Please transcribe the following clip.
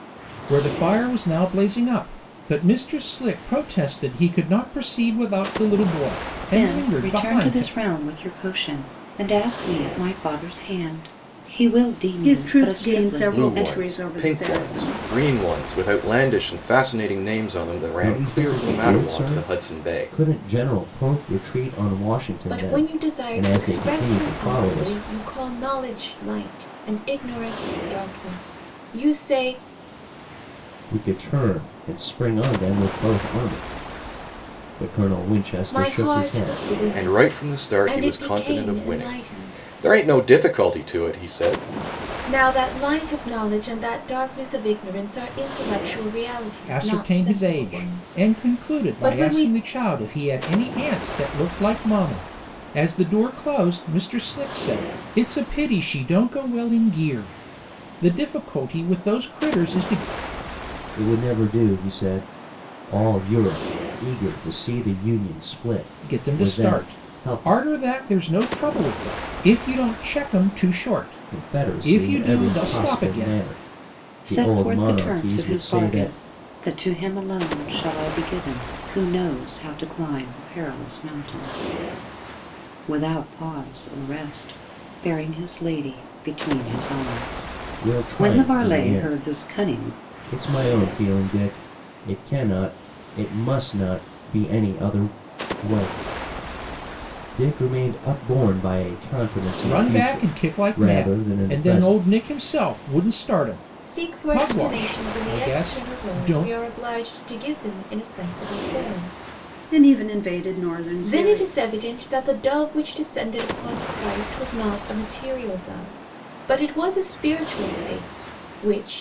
where the fire was now blazing up, but Mr. Slick protested he could not proceed without the little boy, and lingered behind him. Then return to this realm with your potion, and ask me at my father's hand. He will deem his troops gained several entries over the Saracens. Ones, green ones with outlandish and fascinating names on them that ran clear from the Matterhorn to Hudson Bay. Couldn't General Pope retreat on Washington then? But when you desire to express them outwardly, you call knowledge light and ignorance darkness. You say, we could turn and spring on them with both armies. But Colonel Winchester shook his head. And right from the start he was confident of winning. There ain't no difficulty to it, he said. Now that light of knowledge and that darkness of ignorance are intellectual realities, ascertained his age, and concluded by asking the child if he had any aunts that looked like Mama. As the door closed, Mr. Slick said, "It's a pity she don't go well in gear. The difficulty with those critters is to..." It would never do, he said. All Europe eager to see the Union split. Get them to start. Arter that, there's no trouble with them, if you don't check them too short. If you do, they'll stop again. Set forth the terms of his bargain, that to him alone shall I be given, who knows how to climb the perilous mountain, without pause or rest, bearing his lady between his arms. When the varlet heard this cunning, it's my own feeling, Dick. It cannot, it must not be any other way. Dick remained upborne by a confidence in the future, run back and kick like mad, and then old Nick himself wouldn't start him. Seek for explanations in the external world we are obliged to give them in a sensible form. And even invaded northern Syria. Then it is evident that the dove which descended upon Christ was not a material dove, but it was a spiritual state, which,